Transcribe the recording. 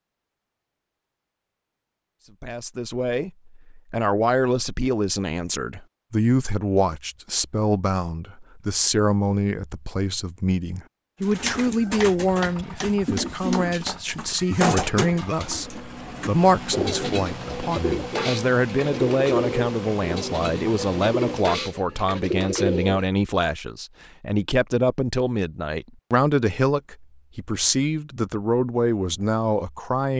Passed this way, and our wireless appeal isn't answered. The youth had watched, spellbound, this ceremony at the place of meeting. He would truly be a worm if any of his comrades should see him returning thus, the marks of his flight upon him. As there had been a delay on account of the landslide, it was 11 o'clock before Tom began sending out any flashes, and he kept it up until midnight. Rounded a hillock, he perceived that the roadway was now a crying